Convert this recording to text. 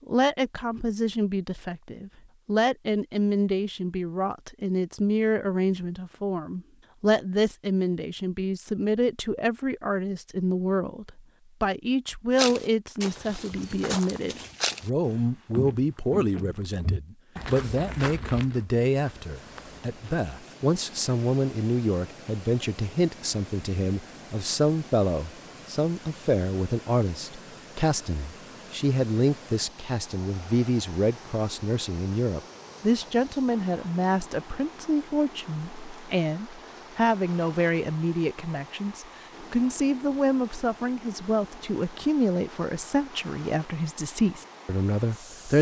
Let a composition be defective, let an emendation be wrought in its mere arrangement of form. Let this emendation be submitted to every artist in the world. By each will its necessity be admitted. Rome will be poorly represented, but that may come the day after, at Bath. Once some woman in New York had ventured to hint something to him of some fellow, some affair with an artist. Caston. She had linked this Caston with Vivi's Red Cross nursing in Europe. This gentleman had amassed a princely fortune, and, having no very immediate connections, conceived the whim of suffering his wealth to accumulate for a century after his decease. Another,